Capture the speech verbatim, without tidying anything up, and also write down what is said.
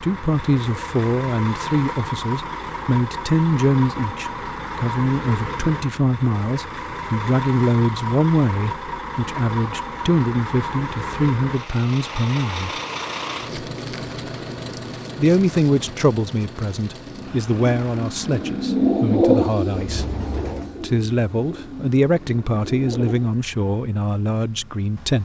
Two parties of four and three officers made ten journeys each, covering over twenty-five miles and dragging loads one way which averaged two hundred fifty to three hundred pounds per hour. The only thing which troubles me at present is the wear on our sledges owing to the hard ice. 'Tis levelled, and the erecting party is living on shore in our large green tent.